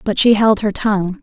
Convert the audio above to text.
but she held her tongue.